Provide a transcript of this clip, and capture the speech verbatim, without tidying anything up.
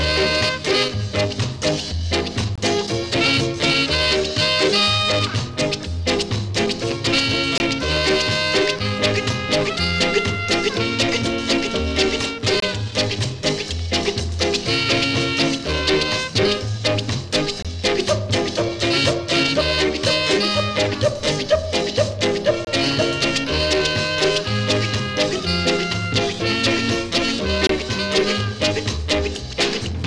(no speech)